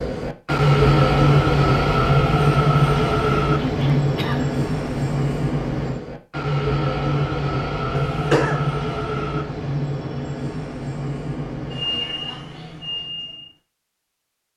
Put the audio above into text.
(no speech)